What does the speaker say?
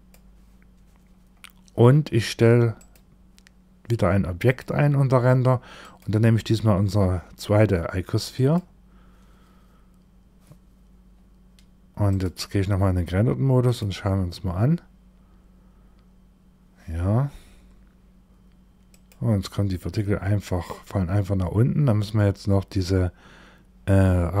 Und ich stelle wieder ein Objekt ein unter Render und dann nehme ich diesmal unsere zweite Icosphere. Und jetzt gehe ich nochmal in den gerenderten Modus und schauen wir uns mal an. Ja. Und jetzt kommen die Partikel fallen einfach nach unten. Da müssen wir jetzt noch diese